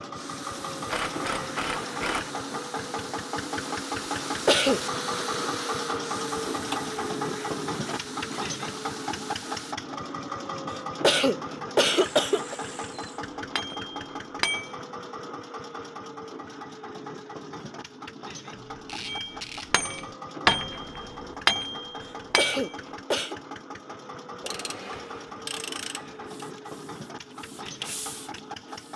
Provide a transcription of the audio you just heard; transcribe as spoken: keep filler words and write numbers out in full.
(no speech)